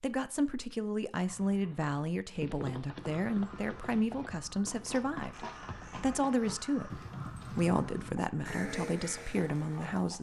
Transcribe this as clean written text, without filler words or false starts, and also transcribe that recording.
They've got some particularly isolated valley or tableland up there, and their primeval customs have survived. That's all there is to it. We all did, for that matter, till they disappeared among the houses.